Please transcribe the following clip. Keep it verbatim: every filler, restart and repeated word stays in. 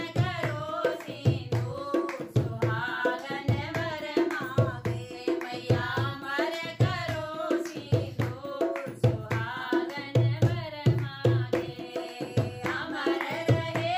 (no speech)